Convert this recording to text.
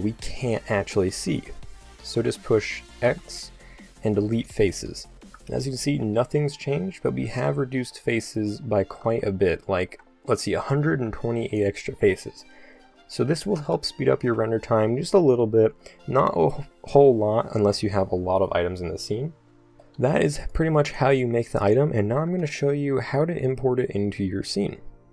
we can't actually see. So just push X and delete faces. As you can see, nothing's changed, but we have reduced faces by quite a bit, like, let's see, 128 extra faces. So this will help speed up your render time just a little bit, not a whole lot unless you have a lot of items in the scene. That is pretty much how you make the item, and now I'm going to show you how to import it into your scene.